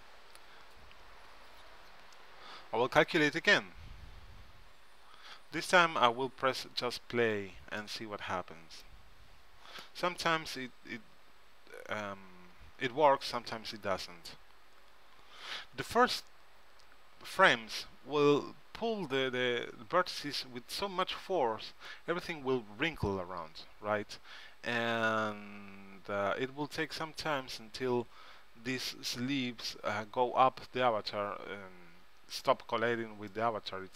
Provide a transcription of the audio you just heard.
I will calculate again. This time I will press just play and see what happens. Sometimes it works, sometimes it doesn't. The first frames will pull the vertices with so much force, everything will wrinkle around, right? And it will take some time until these sleeves go up the avatar and stop colliding with the avatar